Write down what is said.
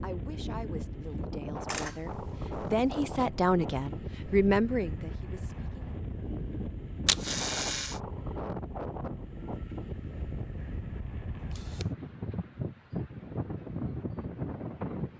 I wish I was Lily Dale's brother." Then he sat down again, remembering that he was speaking in